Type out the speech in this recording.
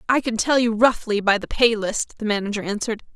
I can tell you roughly by the pay list, the manager answered.